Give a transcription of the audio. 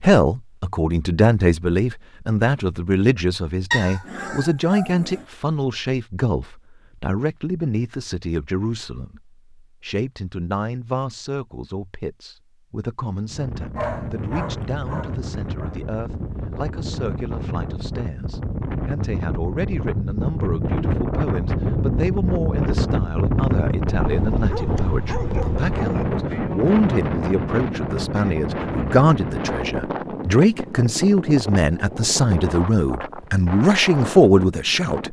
Hell, according to Dante's belief, and that of the religious of his day, was a gigantic funnel-shaped gulf directly beneath the city of Jerusalem, shaped into 9 vast circles or pits, with a common center that reached down to the center of the earth like a circular flight of stairs. Dante had already written a number of beautiful poems, but they were more in the style of other Italian and Latin poetry. The pack animals warned him of the approach of the Spaniards who guarded the treasure. Drake concealed his men at the side of the road, and rushing forward with a shout,